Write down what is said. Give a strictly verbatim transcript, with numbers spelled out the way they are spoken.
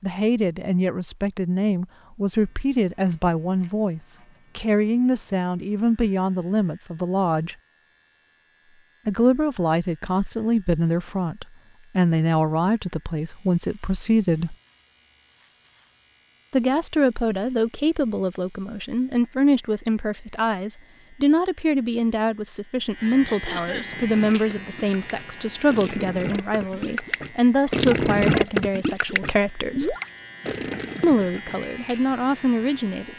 The hated and yet respected name was repeated as by one voice, carrying the sound even beyond the limits of the lodge. A glimmer of light had constantly been in their front, and they now arrived at the place whence it proceeded. The gastropoda, though capable of locomotion and furnished with imperfect eyes, do not appear to be endowed with sufficient mental powers for the members of the same sex to struggle together in rivalry, and thus to acquire secondary sexual characters. Similarly colored had not often originated